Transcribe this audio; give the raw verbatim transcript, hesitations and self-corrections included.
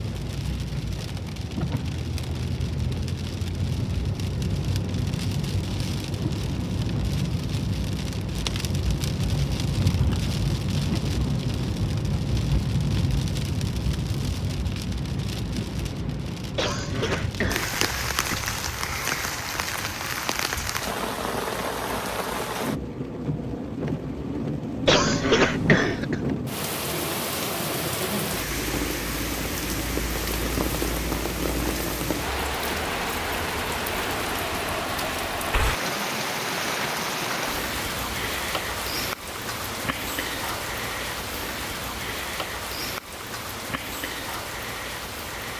(no speech)